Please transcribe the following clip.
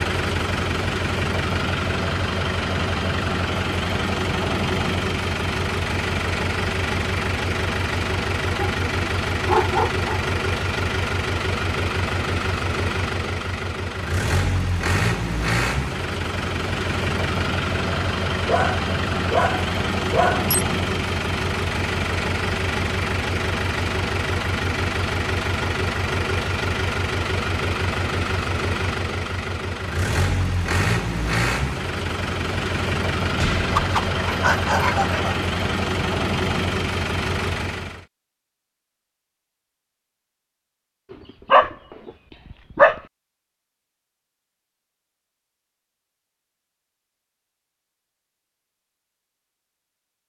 (no speech)